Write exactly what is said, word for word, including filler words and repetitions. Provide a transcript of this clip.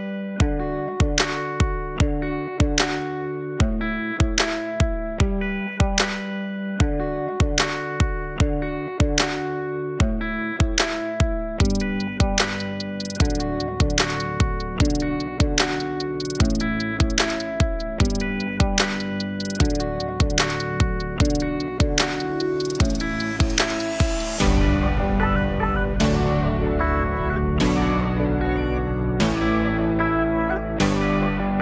(no speech)